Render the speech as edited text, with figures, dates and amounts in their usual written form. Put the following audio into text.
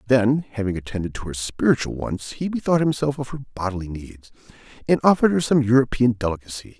Then, having attended to her spiritual wants, he bethought himself of her bodily needs, and offered her some European delicacy.